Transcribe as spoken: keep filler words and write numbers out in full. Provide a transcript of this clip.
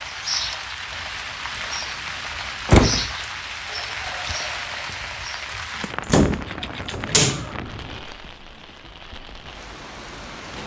(no speech)